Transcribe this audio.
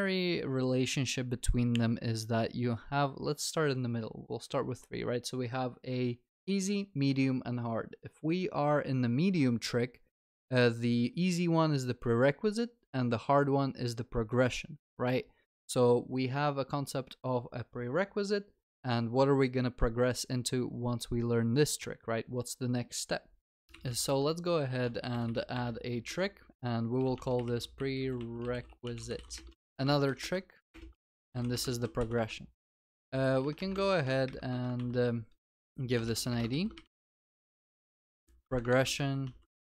relationship between them is that you have, let's start in the middle. We'll start with 3, right? So we have a easy, medium, and hard. If we are in the medium trick, the easy one is the prerequisite and the hard one is the progression, right? So we have a concept of a prerequisite, and what are we going to progress into once we learn this trick, right? What's the next step? So let's go ahead and add a trick, and we will call this prerequisite. Another trick, and this is the progression. We can go ahead and give this an ID. Progression